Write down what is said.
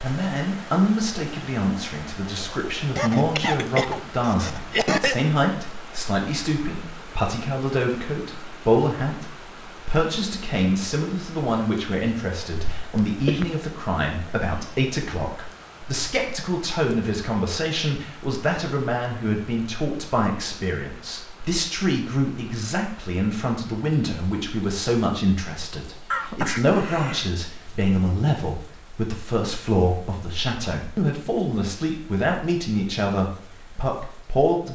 A man unmistakably answering to the description of Monsieur Robert Darzac. Same height, slightly stooping, putty-coloured overcoat, bowler hat. Purchased a cane similar to the one in which we're interested on the evening of the crime, about 8 o'clock. The sceptical tone of his conversation was that of a man who had been taught by experience. This tree grew exactly in front of the window in which we were so much interested, its lower branches being on a level with the first floor of the chateau. Who had fallen asleep without meeting each other. Puck poured the